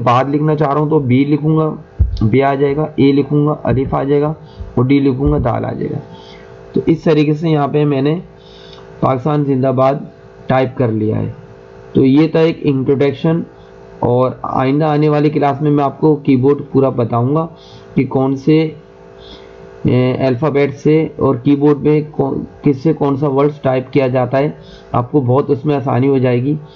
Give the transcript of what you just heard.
बाद लिखना चाह रहा हूँ तो बी लिखूंगा, बी आ जाएगा, ए लिखूंगा, अलिफ आ जाएगा, और डी लिखूंगा, दाल आ जाएगा। तो इस तरीके से यहाँ पे मैंने पाकिस्तान जिंदाबाद टाइप कर लिया है। तो ये था एक इंट्रोडक्शन, और आइंदा आने वाली क्लास में मैं आपको कीबोर्ड पूरा बताऊंगा कि कौन से अल्फ़ाबेट से और कीबोर्ड में किससे कौन सा वर्ड्स टाइप किया जाता है। आपको बहुत उसमें आसानी हो जाएगी।